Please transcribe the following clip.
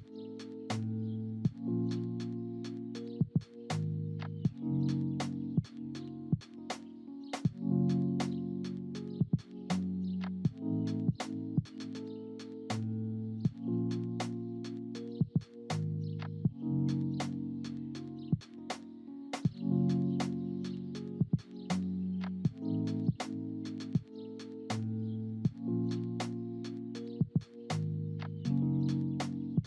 (no speech)